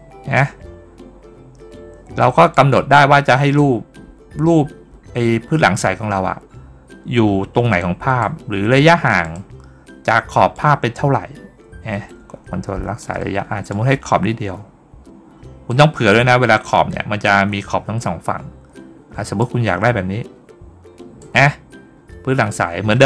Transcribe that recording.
นะเราก็กำหนดได้ว่าจะให้รูปไอ้พืชหลังใสของเราอะอยู่ตรงไหนของภาพหรือระยะห่างจากขอบภาพเป็นเท่าไหร่กดคอนโทรลรักษาระยะสมมติให้ขอบนิดเดียวคุณต้องเผื่อด้วยนะเวลาขอบเนี่ยมันจะมีขอบทั้ง2ฝั่งสมมติคุณอยากได้แบบนี้พืชหลังใสเหมือนเดิม